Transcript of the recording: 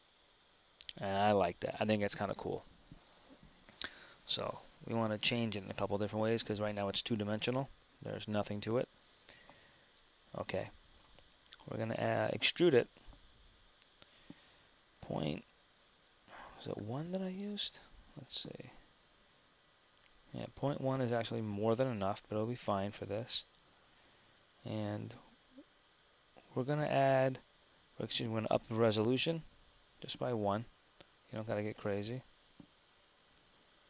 I like that. I think that's kind of cool. So we want to change it in a couple different ways because right now it's two-dimensional. There's nothing to it. Okay. We're going to extrude it. Was it 1 that I used? Let's see. Yeah, 0.1 is actually more than enough, but it'll be fine for this. And we're going to up the resolution just by 1. You don't got to get crazy.